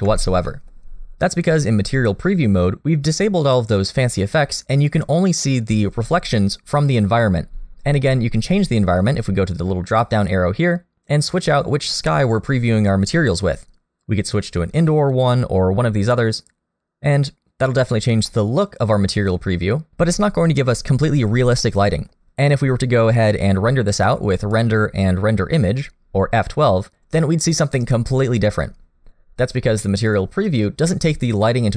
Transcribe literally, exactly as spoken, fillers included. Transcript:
whatsoever. That's because in Material Preview mode, we've disabled all of those fancy effects, and you can only see the reflections from the environment. And again, you can change the environment if we go to the little drop-down arrow here, and switch out which sky we're previewing our materials with. We could switch to an indoor one or one of these others, and that'll definitely change the look of our material preview, but it's not going to give us completely realistic lighting. And if we were to go ahead and render this out with render and render image, or F twelve, then we'd see something completely different. That's because the material preview doesn't take the lighting into